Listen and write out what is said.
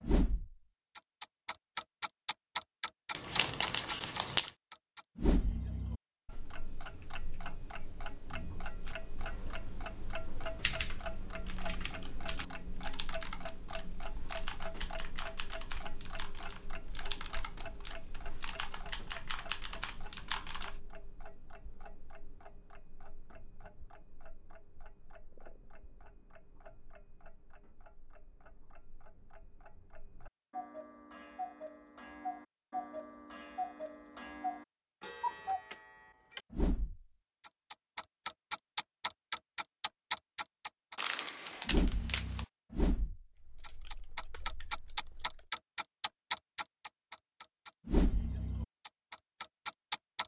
(no speech)